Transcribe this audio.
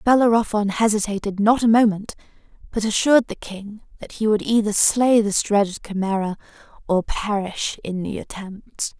Bellerophon hesitated not a moment, but assured the king that he would either slay this dreaded chimera or perish in the attempt.